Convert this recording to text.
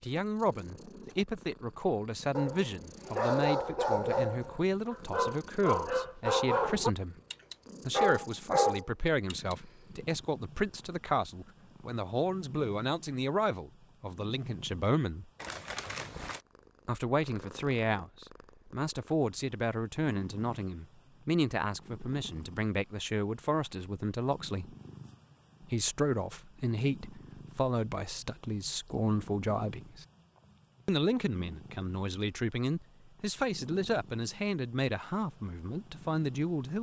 To young Robin, the epithet recalled a sudden vision of the maid Fitzwalter and her queer little toss of her curls, as she had christened him. The Sheriff was fussily preparing himself to escort the Prince to the castle when the horns blew, announcing the arrival of the Lincolnshire bowmen. After waiting for 3 hours, Master Ford set about a return into Nottingham, meaning to ask for permission to bring back the Sherwood Foresters with him to Locksley. He strode off in heat, followed by Stuteley's scornful gibings. When the Lincoln men had come noisily trooping in, his face had lit up and his hand had made a half movement to find the jewelled hilt.